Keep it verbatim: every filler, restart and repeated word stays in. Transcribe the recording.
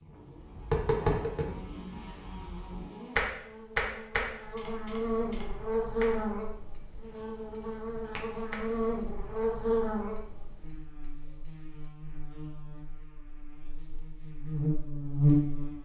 (no speech)